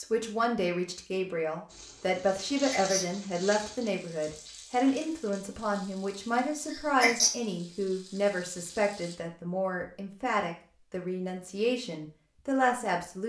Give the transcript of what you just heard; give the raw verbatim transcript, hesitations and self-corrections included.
which one day reached Gabriel, that Bathsheba Everden had left the neighborhood, had an influence upon him which might have surprised any who never suspected that the more emphatic the renunciation, the less absolute